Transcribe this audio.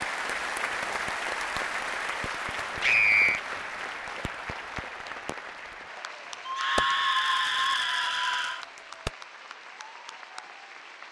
(no speech)